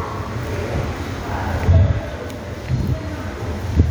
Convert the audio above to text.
(no speech)